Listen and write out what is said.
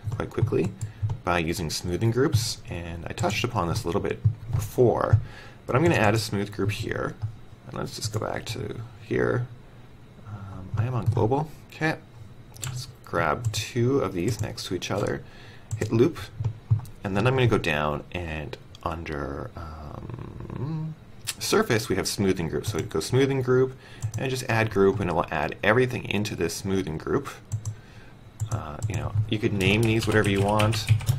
quite quickly by using smoothing groups, and I touched upon this a little bit before, but I'm going to add a smooth group here, and let's just go back to here. I am on global. Okay, let's grab 2 of these next to each other, hit loop, and then I'm going to go down and under surface we have smoothing group, so we go smoothing group and just add group, and it will add everything into this smoothing group. You know, you could name these whatever you want.